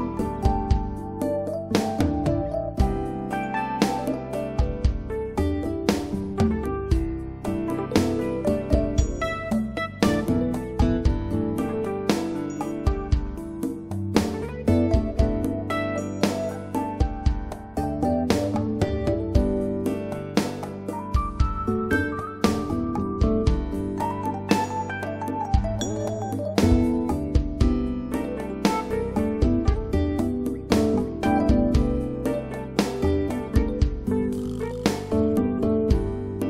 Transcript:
(no speech)